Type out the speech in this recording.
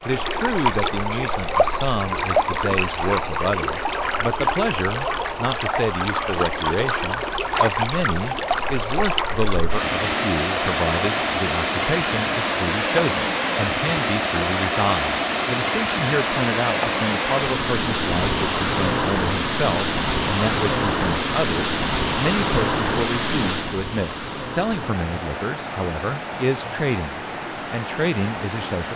It is true that the amusement of some is the day's work of others, but the pleasure, not to say the useful recreation, of many is worth the labor of a few, provided the occupation is freely chosen, and can be freely resigned. The distinction here pointed out between the part of a person's life which concerns only himself and that which concerns others, many persons will refuse to admit. Selling fermented liquors, however, is trading, and trading is a social